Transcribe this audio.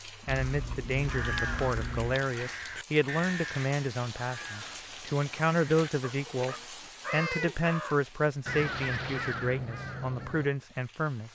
and amidst the dangers of the court of Galerius he had learned to command his own passions, to encounter those of his equals, and to depend for his present safety and future greatness on the prudence and firmness